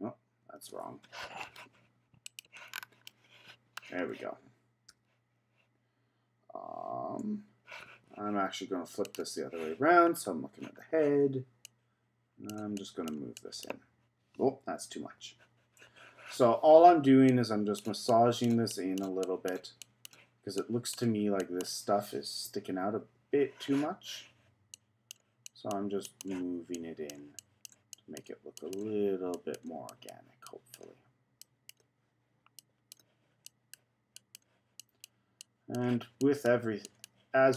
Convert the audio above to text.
Oh, that's wrong. There we go. I'm actually going to flip this the other way around, so I'm looking at the head. I'm just going to move this in. Oh, that's too much. So all I'm doing is I'm just massaging this in a little bit because it looks to me like this stuff is sticking out a bit too much. So I'm just moving it in to make it look a little bit more organic, hopefully. And with as